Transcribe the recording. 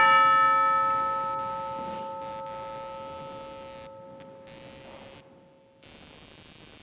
(no speech)